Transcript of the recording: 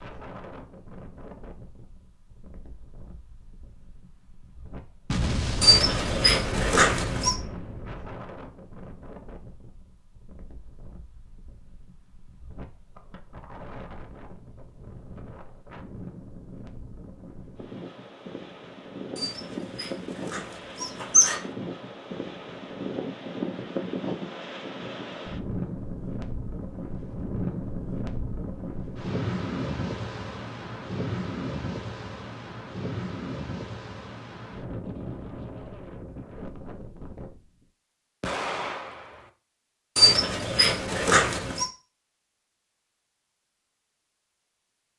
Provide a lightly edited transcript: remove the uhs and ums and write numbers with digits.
(no speech)